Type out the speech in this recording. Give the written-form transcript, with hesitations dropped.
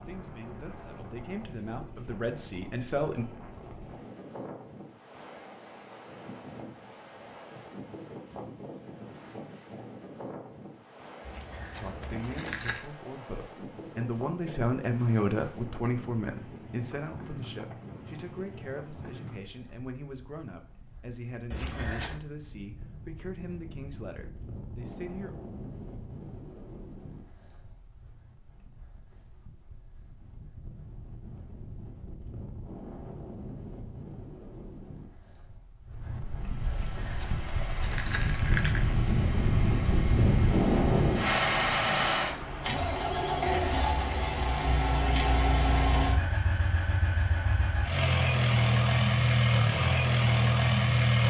Things being thus settled, they came to the mouth of the Red Sea and fell in. Talk they knew of the folk or both, and the one they found at Myota with 24 men, and set out for the ship. She took great care of his education, and when he was grown up, as he had an inclination to the sea, procured him the king's letter. They stayed here.